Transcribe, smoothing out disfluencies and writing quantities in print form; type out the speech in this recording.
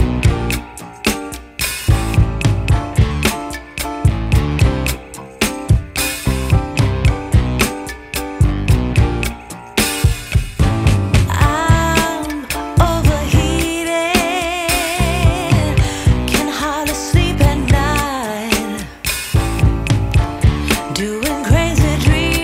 (no speech)